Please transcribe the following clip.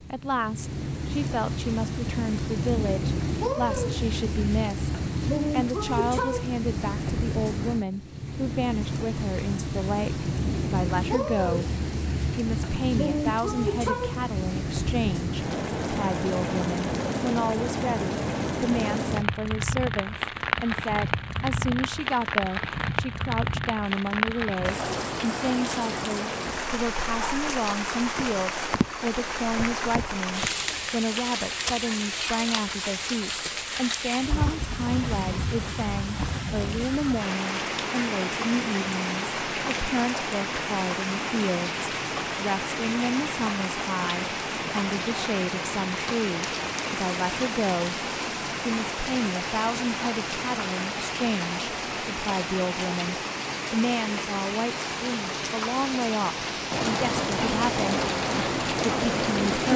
At last she felt she must return to the village lest she should be missed, and the child was handed back to the old woman, who vanished with her into the lake. "If I let her go, you must pay me 1,000 head of cattle in exchange," cried the old woman. When all was ready, the man sent for his servants, and said as soon as she got there she crouched down among the willows, and saying softly, they were passing along some fields where the corn was ripening, when a rabbit suddenly sprang out at their feet, and standing on its hind legs it sang, early in the morning and late in the evenings, as parents worked hard in the fields, resting when the sun was high, under the shade of some tree. "If I let her go, you must pay me 1,000 head of cattle in exchange," replied the old woman. The man saw a white stream a long way off, and guessed what had happened. It became